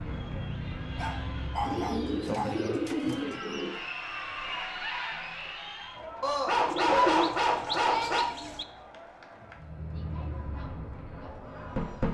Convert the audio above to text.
(no speech)